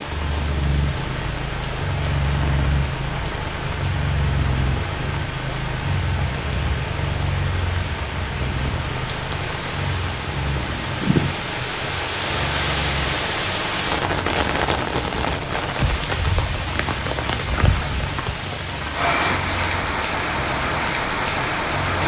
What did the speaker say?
(no speech)